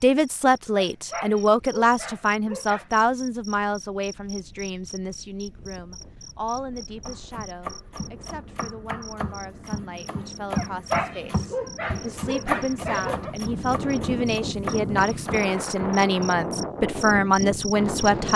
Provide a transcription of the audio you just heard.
David slept late and awoke at last to find himself thousands of miles away from his dreams in this unique room, all in the deepest shadow, except for the one warm bar of sunlight which fell across his face. His sleep had been sound, and he felt a rejuvenation he had not experienced in many months, but firm on this wind-swept